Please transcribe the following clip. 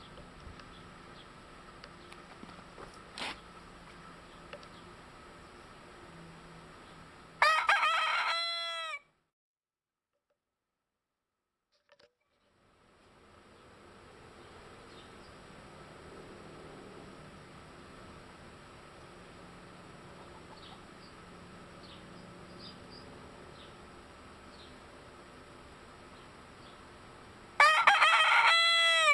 (no speech)